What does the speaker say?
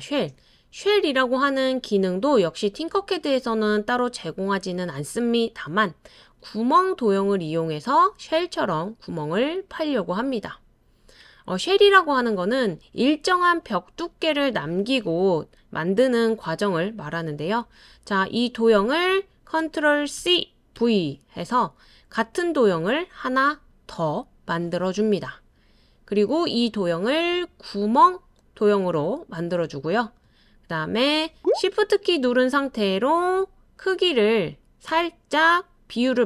쉘이라고 하는 기능도 역시 팅커캐드에서는 따로 제공하지는 않습니다만 구멍 도형을 이용해서 쉘처럼 구멍을 파려고 합니다. 쉘이라고 하는 거는 일정한 벽 두께를 남기고 만드는 과정을 말하는데요. 자, 이 도형을 Ctrl C, V 해서 같은 도형을 하나 더 만들어줍니다. 그리고 이 도형을 구멍 도형으로 만들어주고요. 그 다음에 Shift 키 누른 상태로 크기를 살짝 비율을